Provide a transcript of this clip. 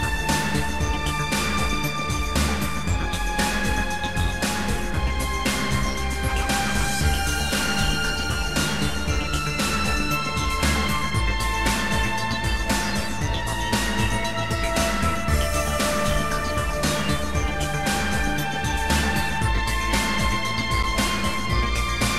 (no speech)